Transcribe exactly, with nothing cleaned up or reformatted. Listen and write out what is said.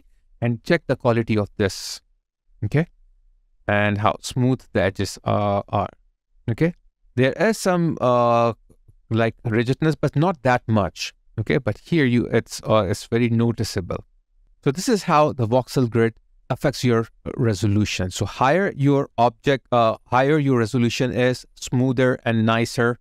and check the quality of this, okay, and how smooth the edges uh, are, okay. There is some uh, like rigidness, but not that much, okay, but here you it's uh, it's very noticeable. So this is how the voxel grid affects your resolution. So higher your object, uh, higher your resolution is, smoother and nicer